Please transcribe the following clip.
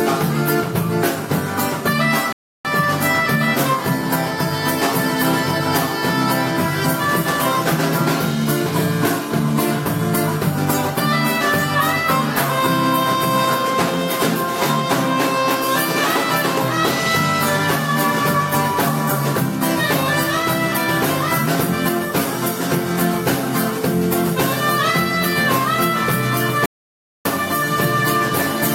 (no speech)